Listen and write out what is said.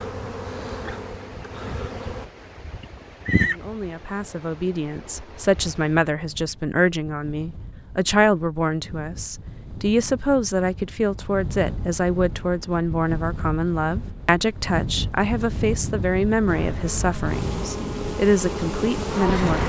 And only a passive obedience, such as my mother has just been urging on me. A child were born to us. Do you suppose that I could feel towards it as I would towards one born of our common love? Magic touch, I have effaced the very memory of his sufferings. It is a complete metamorphosis.